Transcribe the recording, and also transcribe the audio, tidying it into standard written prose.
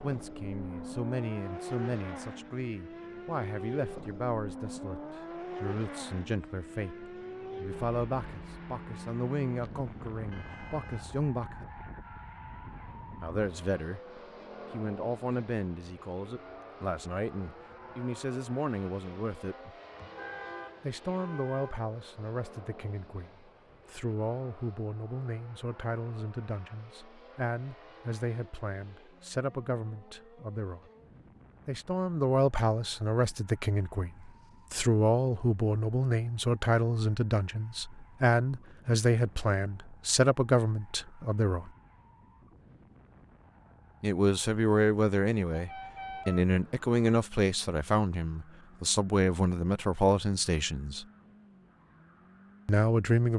Whence came ye, so many and such glee? Why have ye left your bowers desolate, your roots and gentler faith? We follow Bacchus on the wing, a conquering Bacchus, young Bacchus. Now there's Vedder. He went off on a bend, as he calls it, last night, and even he says this morning it wasn't worth it. They stormed the royal palace and arrested the king and queen, threw all who bore noble names or titles into dungeons, and, as they had planned, set up a government of their own. They stormed the royal palace and arrested the king and queen, threw all who bore noble names or titles into dungeons, and, as they had planned, set up a government of their own. It was February weather anyway, and in an echoing enough place that I found him, the subway of one of the metropolitan stations. Now, dreaming of